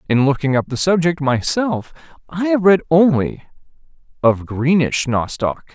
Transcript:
In looking up the subject myself, I have read only of greenish nostoc.